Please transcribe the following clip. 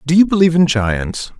Do you believe in giants?